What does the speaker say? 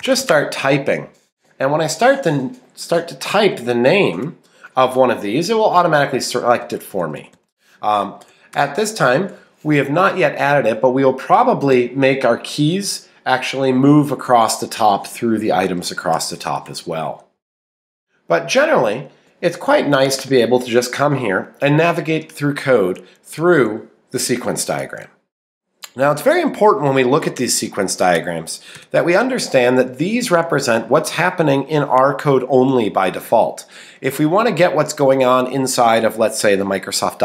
just start typing. And when I start to type the name of one of these, it will automatically select it for me. At this time, we have not yet added it, but we will probably make our keys actually move across the top through the items across the top as well. But generally, it's quite nice to be able to just come here and navigate through code through the sequence diagram. Now, it's very important when we look at these sequence diagrams that we understand that these represent what's happening in our code only by default. If we want to get what's going on inside of, let's say, the Microsoft